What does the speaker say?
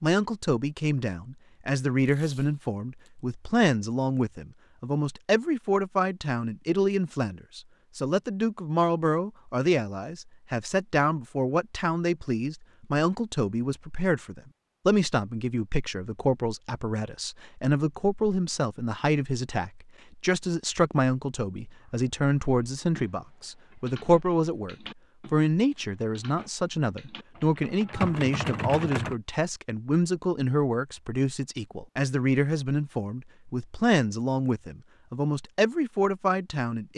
My Uncle Toby came down, as the reader has been informed, with plans along with him of almost every fortified town in Italy and Flanders. So let the Duke of Marlborough, or the allies, have set down before what town they pleased, my Uncle Toby was prepared for them. Let me stop and give you a picture of the corporal's apparatus, and of the corporal himself in the height of his attack, just as it struck my Uncle Toby as he turned towards the sentry box, where the corporal was at work. For in nature there is not such another, nor can any combination of all that is grotesque and whimsical in her works produce its equal, as the reader has been informed, with plans along with him of almost every fortified town in